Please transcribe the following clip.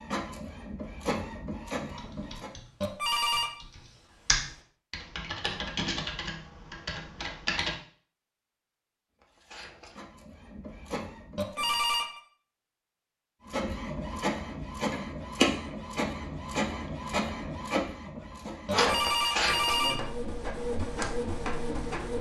(no speech)